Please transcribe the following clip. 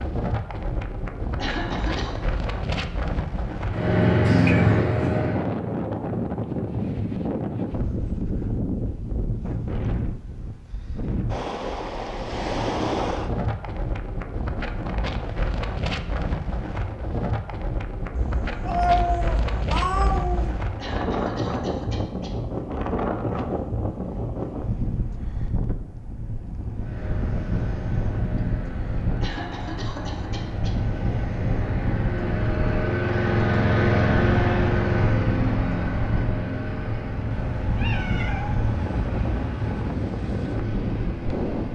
(no speech)